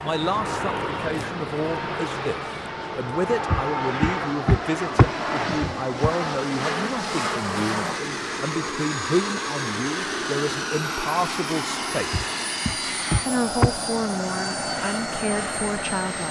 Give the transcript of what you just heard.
My last supplication of all is this, and with it I will relieve you of a visitor with whom I well know you have nothing in unity, and between whom and you there is an impassable space. And her whole forlorn, uncared-for child life